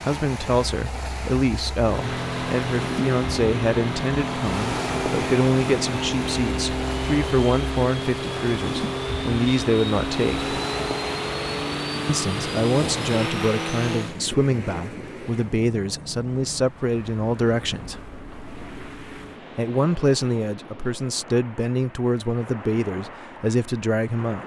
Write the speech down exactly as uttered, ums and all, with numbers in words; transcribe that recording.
Husband tells her, Elise, L, and her fiancé had intended coming, but could only get some cheap seats, three for one foreign fifty cruisers, and these they would not take. For instance, I once dreamt about a kind of swimming bath where the bathers suddenly separated in all directions. At one place on the edge, a person stood bending towards one of the bathers as if to drag him up.